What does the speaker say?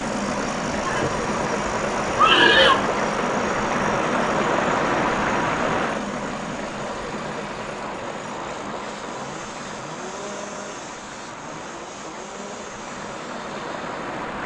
(no speech)